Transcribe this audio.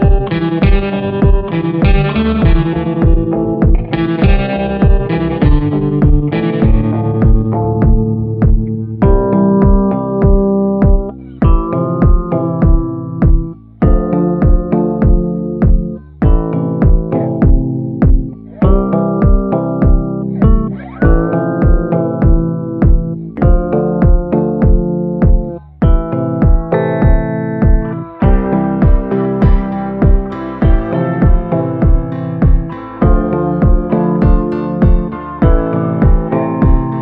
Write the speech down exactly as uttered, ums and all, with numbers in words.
(no speech)